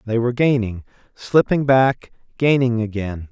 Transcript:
They were gaining, slipping back, gaining again.